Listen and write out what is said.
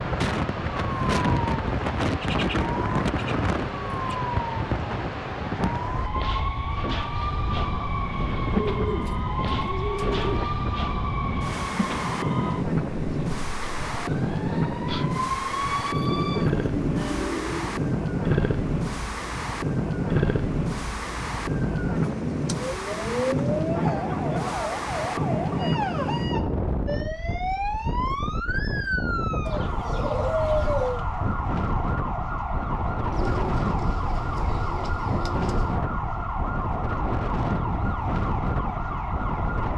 (no speech)